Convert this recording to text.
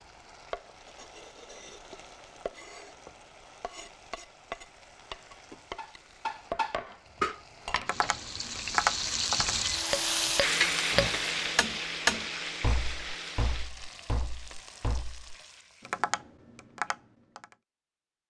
(no speech)